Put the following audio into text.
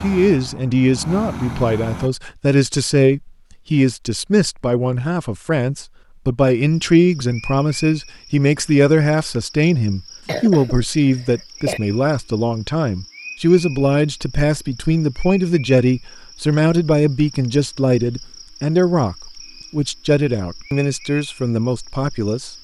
He is, and he is not, replied Athos. That is to say, he is dismissed by one half of France, but by intrigues and promises he makes the other half sustain him. You will perceive that this may last a long time. She was obliged to pass between the point of the jetty, surmounted by a beacon just lighted, and a rock, which jutted out. Ministers from the most populous,